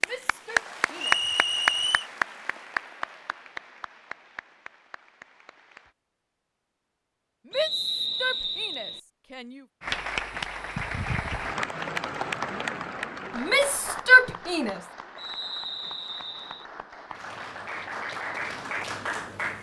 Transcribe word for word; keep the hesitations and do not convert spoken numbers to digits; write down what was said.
Mister Penis. Mister Penis, can you... Mister Penis!